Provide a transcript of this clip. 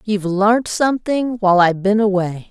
You've learned something while I've been away.